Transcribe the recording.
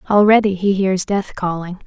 Already he hears death calling.